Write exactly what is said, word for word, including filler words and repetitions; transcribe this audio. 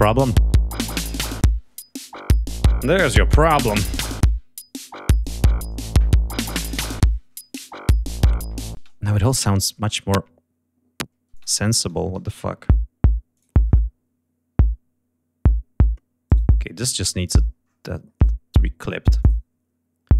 Problem? There's your problem. Now it all sounds much more sensible. What the fuck? Okay, this just needs a, that to be clipped.